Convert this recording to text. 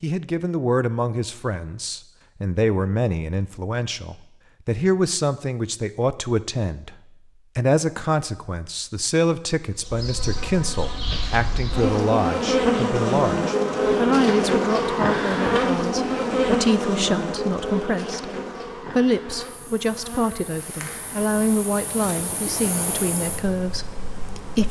He had given the word among his friends, and they were many and influential, that here was something which they ought to attend. And as a consequence, the sale of tickets by Mr. Kinsale, acting for the lodge, had been large. Her eyelids were dropped half over her eyes. Her teeth were shut, not compressed. Her lips were just parted over them, allowing the white line to be seen between their curves.